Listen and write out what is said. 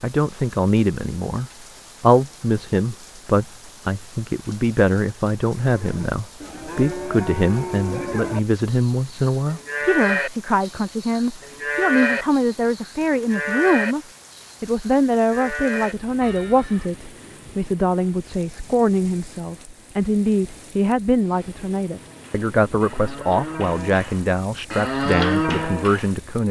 I don't think I'll need him anymore. I'll miss him, but I think it would be better if I don't have him now. Be good to him, and let me visit him once in a while. Peter, he cried, crunching him. You don't mean to tell me that there is a fairy in this room? It was then that I rushed in like a tornado, wasn't it? Mr. Darling would say, scorning himself. And indeed, he had been like a tornado. Edgar got the request off while Jack and Dal strapped down for the conversion to Conan.